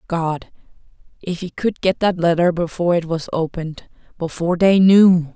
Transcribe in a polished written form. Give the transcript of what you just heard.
God, if he could get that letter before it was opened, before they knew.